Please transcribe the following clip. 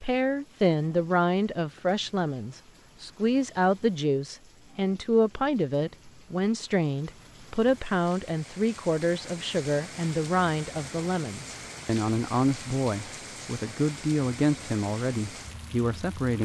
Pare thin the rind of fresh lemons, squeeze out the juice, and to a pint of it, when strained, put 1 3/4 pounds of sugar and the rind of the lemons. And on an honest boy, with a good deal against him already, you are separating